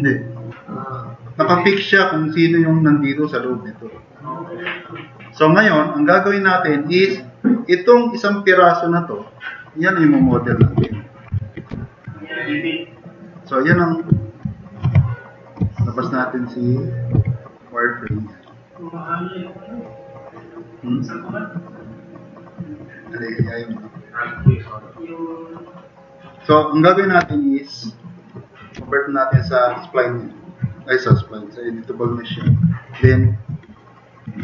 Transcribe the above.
Hindi. Nakapick siya kung sino yung nandito sa loob nito. So ngayon, ang gagawin natin is, itong isang piraso na to, yan ay model natin. So yan ang labas natin si wireframe. So ang gagawin natin is, convert natin sa spline, sa editable mesh. Then